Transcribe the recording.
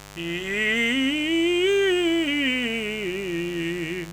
(no speech)